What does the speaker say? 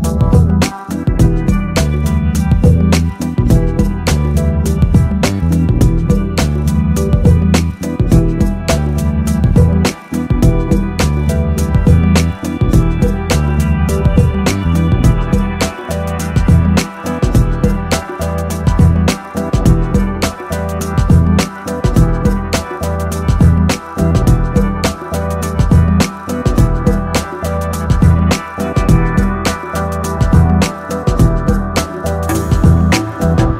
(no speech)